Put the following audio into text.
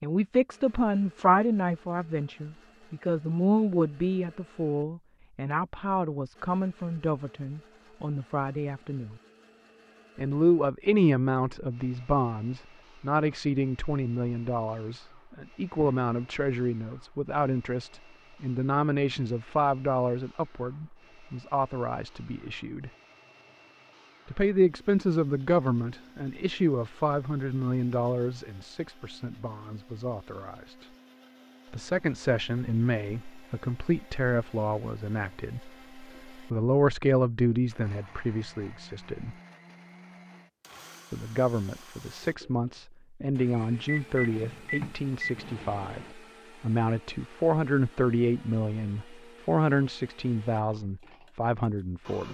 and we fixed upon Friday night for our venture, because the moon would be at the full, and our powder was coming from Doverton on the Friday afternoon. In lieu of any amount of these bonds, not exceeding $20 million, an equal amount of Treasury notes without interest in denominations of $5 and upward was authorized to be issued. To pay the expenses of the government, an issue of $500 million in 6% bonds was authorized. The second session in May, a complete tariff law was enacted, with a lower scale of duties than had previously existed. For the government for the 6 months ending on June 30th, 1865, amounted to $438,416,540.